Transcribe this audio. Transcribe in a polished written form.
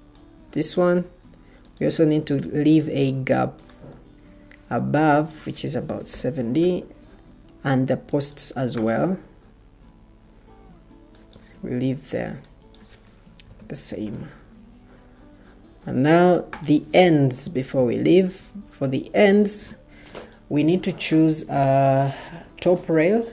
this one. We also need to leave a gap above, which is about 70, and the posts as well. We leave there the same. And now the ends, before we leave, for the ends we need to choose a top rail.